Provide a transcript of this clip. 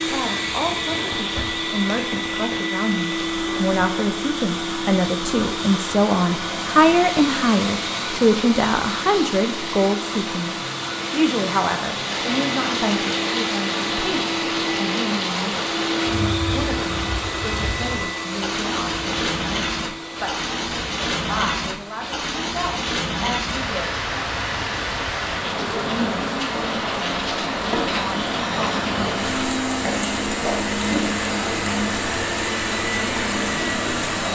Totally. Emergent cut around me. One after repeating, another two, and so on, higher and higher, till it came to 100 gold sequins. Usually, however, the moon not shines with 360, the moon makes. One of them was the generous European officer in China, but I was allowed to see myself, and he did.